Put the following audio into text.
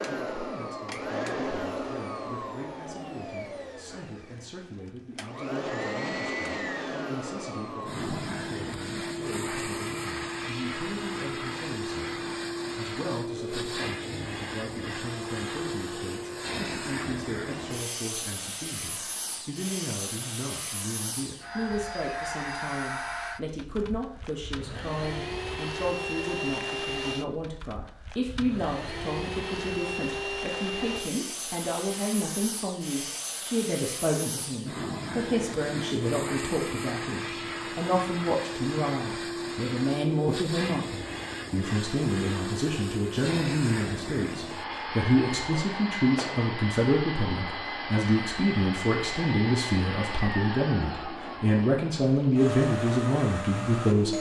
with great passability, cited and circulated the observations of industry on the necessity of the utility of conservancy, as well to support function with regard to internal tranquility of states as to increase their external force and security, is in reality not a new idea. He spoke for some time. Letty could not because she was crying, and Godfrey would not because he did not want to cry. If you love Tom because you're different, but you hate him, and I will have nothing from you. She had never spoken to him, but Hesper and she had often talked about him, and often watched him ride, with a man more to her mind. He is standing in opposition to a general union of the states, that he explicitly treats of a Confederate Republic as the expedient for extending the sphere of popular government, and reconciling the advantages of monarchy with those